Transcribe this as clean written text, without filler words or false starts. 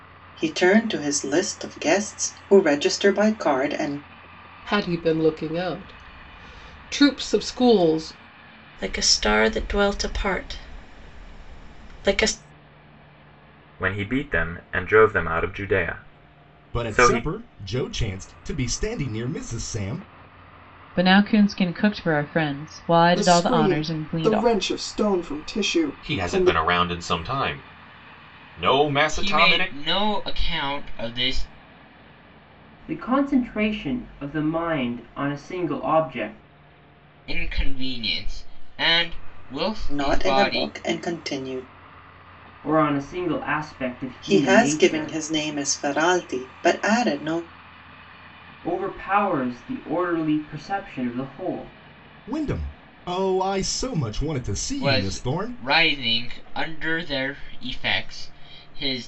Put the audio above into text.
He turned to his list of guests who register by card and had he been looking out? Troops of schools, like a star that dwelt apart, like a... when he beat them and drove them out of Judea. But at supper, Joe chanced to be standing near Mrs. Sam. But now Coonskin cooked for our friends, while I did all the honors and cleaned off. The wrench of stone from tissue. He hasn't been around in some time. No Macedonia. He made no account of this. The concentration of the mind on a single object. Inconvenience, and Wilson's not body, in the book, and continued. Or on a single aspect of human nature. He has given his name as Ferralti, but added no. Overpowers the orderly perception of the whole. Wyndham. Oh, I so much wanted to see you, Miss Thorne. Writhing under their effects, his